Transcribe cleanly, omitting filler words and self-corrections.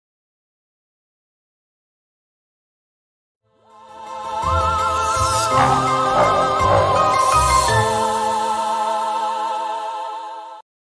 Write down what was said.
(no speech)